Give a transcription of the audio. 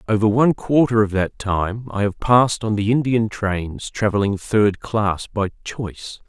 Over 1/4 of that time I have passed on the Indian trains travelling 3rd class by choice.